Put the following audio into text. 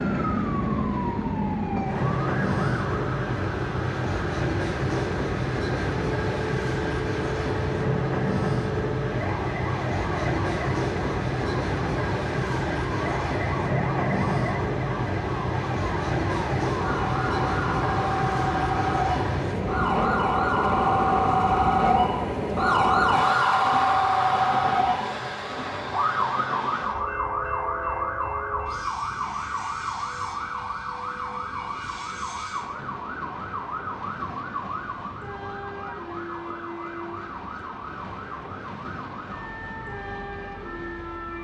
(no speech)